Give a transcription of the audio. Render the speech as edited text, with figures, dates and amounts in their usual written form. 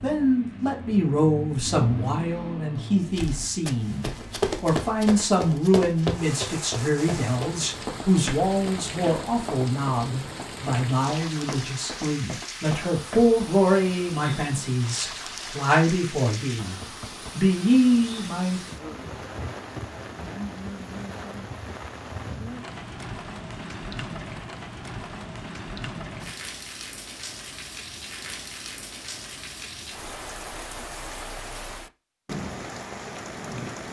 Then let me rove some wild and heathy scene, or find some ruin midst its dreary dells, whose walls more awful nod by thy religious glee. Let her full glory, my fancies, fly before thee. Be ye my...